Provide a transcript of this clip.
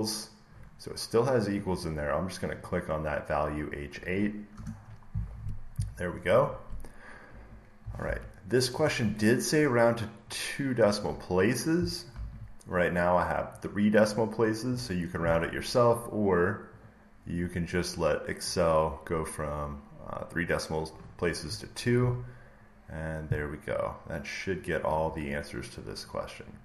So it still has equals in there. I'm just going to click on that value H8. There we go. All right. This question did say round to 2 decimal places. Right now I have 3 decimal places, so you can round it yourself, or you can just let Excel go from 3 decimal places to 2. And there we go. That should get all the answers to this question.